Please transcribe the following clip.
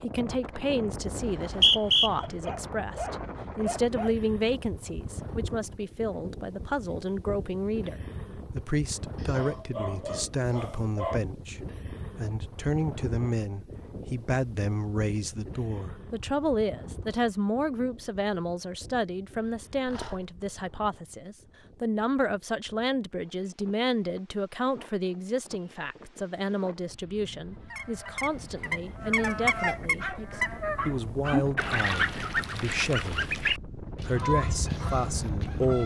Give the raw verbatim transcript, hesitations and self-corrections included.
He can take pains to see that his whole thought is expressed, instead of leaving vacancies, which must be filled by the puzzled and groping reader. The priest directed me to stand upon the bench, and turning to the men, he bade them raise the door. The trouble is that as more groups of animals are studied from the standpoint of this hypothesis, the number of such land bridges demanded to account for the existing facts of animal distribution is constantly and indefinitely expanded. He was wild-eyed, disheveled, her dress fastened all